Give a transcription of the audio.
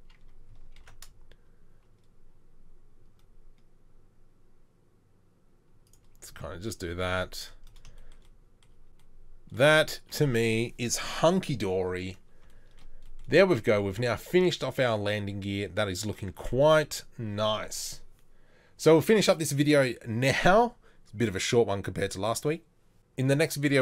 Let's kind of just do that. That, to me, is hunky-dory. There we go. We've now finished off our landing gear. That is looking quite nice. So we'll finish up this video now. It's a bit of a short one compared to last week. In the next video,